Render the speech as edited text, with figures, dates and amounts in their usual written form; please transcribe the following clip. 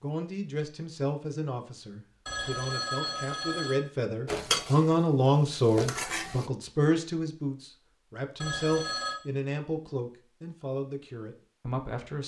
Gondy dressed himself as an officer, put on a felt cap with a red feather, hung on a long sword, buckled spurs to his boots, wrapped himself in an ample cloak, and followed the curate. Come up after a